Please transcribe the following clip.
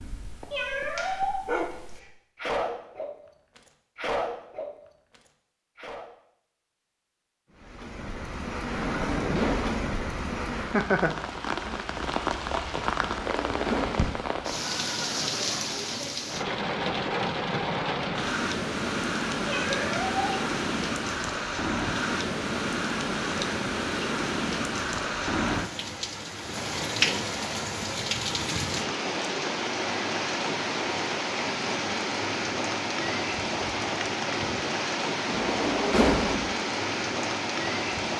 (no speech)